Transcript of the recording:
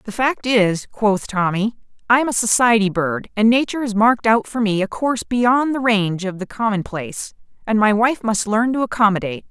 "The fact is," quoth Tommy, "I am a society bird, and nature has marked out for me a course beyond the range of the commonplace, and my wife must learn to accommodate.